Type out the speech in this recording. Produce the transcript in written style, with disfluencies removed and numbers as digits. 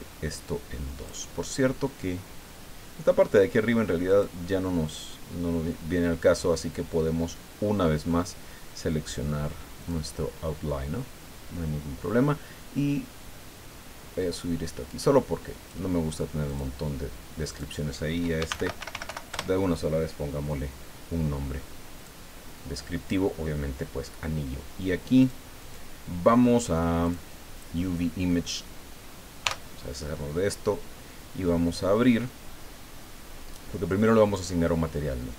esto en 2. Por cierto que esta parte de aquí arriba en realidad ya no nos viene al caso, así que podemos una vez más seleccionar nuestro outline, no hay ningún problema. Y voy a subir esto aquí solo porque no me gusta tener un montón de descripciones ahí. A este de una sola vez pongámosle un nombre descriptivo, obviamente pues anillo. Y aquí vamos a UV Image, vamos a deshacernos de esto y vamos a abrir, porque primero le vamos a asignar un material, ¿no?